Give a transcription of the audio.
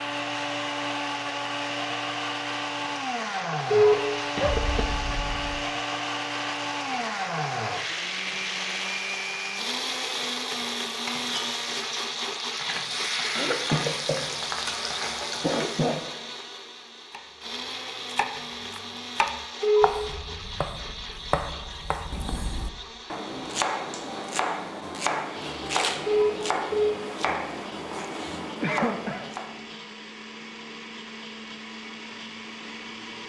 (no speech)